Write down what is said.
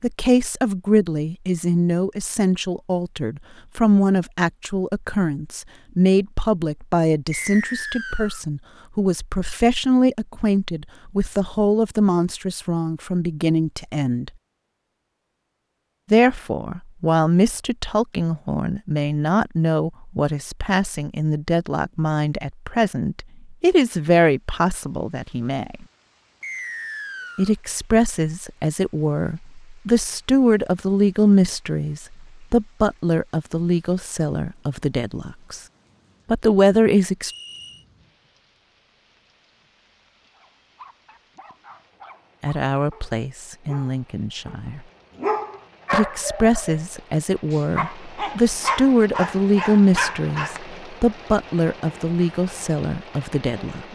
The case of Gridley is in no essential altered from one of actual occurrence, made public by a disinterested person who was professionally acquainted with the whole of the monstrous wrong from beginning to end. Therefore, while Mr. Tulkinghorn may not know what is passing in the Dedlock mind at present, it is very possible that he may. It expresses, as it were, the steward of the legal mysteries, the butler of the legal cellar of the Dedlocks. But the weather is at our place in Lincolnshire. It expresses, as it were, the steward of the legal mysteries, the butler of the legal cellar of the Dedlocks.